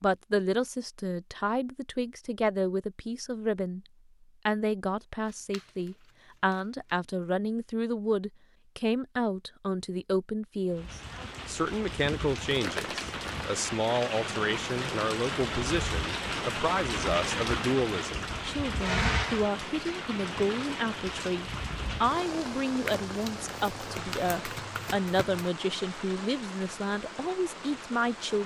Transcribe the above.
But the little sister tied the twigs together with a piece of ribbon, and they got past safely, and, after running through the wood, came out onto the open fields. Certain mechanical changes, a small alteration in our local position, apprises us of a dualism. Children who are hidden in the golden apple tree, I will bring you at once up to the earth. Another magician who lives in this land always eats my children.